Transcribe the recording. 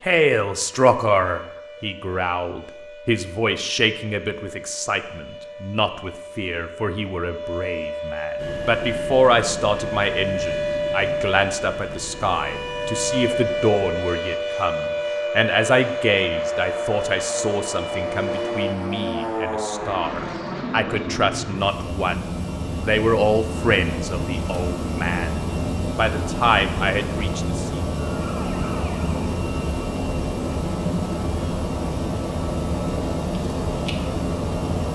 "Hail, Strokkar," he growled, his voice shaking a bit with excitement, not with fear, for he were a brave man. But before I started my engine, I glanced up at the sky to see if the dawn were yet come, and as I gazed, I thought I saw something come between me and a star. I could trust not one. They were all friends of the old man. By the time I had reached the sea,